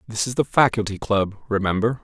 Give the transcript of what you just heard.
This is the faculty club, remember?